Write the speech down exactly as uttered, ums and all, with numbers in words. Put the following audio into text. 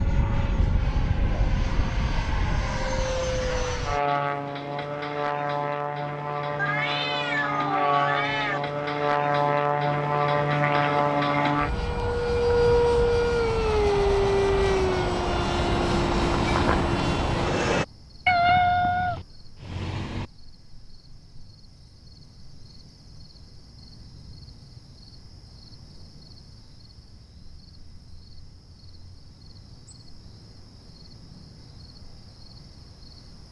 (no speech)